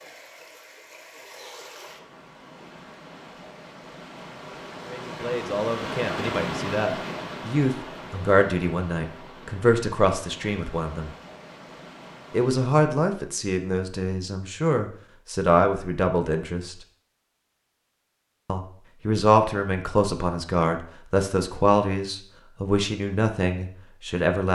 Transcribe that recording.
Blades all over camp. Anybody can see that. The youth, on guard duty one night, conversed across the stream with one of them. "It was a hard life at sea in those days, I'm sure," said I with redoubled interest. He resolved to remain close upon his guard, lest those qualities, of which he knew nothing, should ever